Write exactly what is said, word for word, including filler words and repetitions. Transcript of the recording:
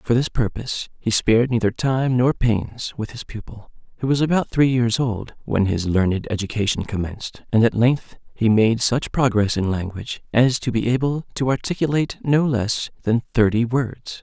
For this purpose, he spared neither time nor pains with his pupil, who was about three years old when his learned education commenced, and at length he made such progress in language as to be able to articulate no less than thirty words.